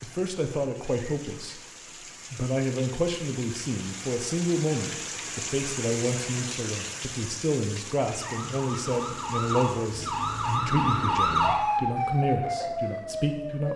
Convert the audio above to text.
At first I thought it quite hopeless, but I have unquestionably seen, for a single moment, the face that I once knew so well, quickly still in his grasp, and only said, in a low voice, "I entreat you, Jenny, do not come near us, do not speak, do not